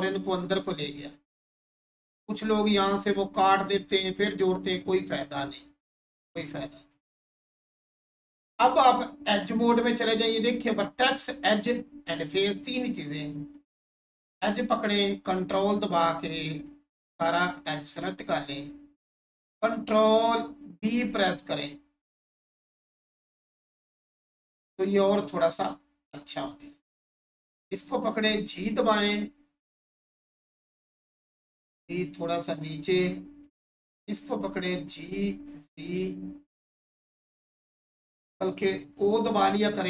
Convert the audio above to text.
इनको अंदर को ले गया। कुछ लोग यहाँ से वो काट देते हैं फिर जोड़ते हैं, कोई फायदा नहीं, कोई फायदा नहीं। अब आप एज मोड में चले जाइए, देखिए वर्टेक्स, एज एंड फेस, तीन चीजें। एज पकड़े, कंट्रोल दबा के सारा एज सेलेक्ट कर लें, कंट्रोल बी प्रेस करें तो ये और थोड़ा सा अच्छा हो गया। इसको पकड़े, जी दबाएं, जी थोड़ा सा नीचे, इसको पकड़े, जी सी, बल्कि ओ दबा लिया करें।